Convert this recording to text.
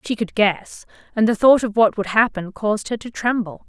She could guess, and the thought of what would happen caused her to tremble.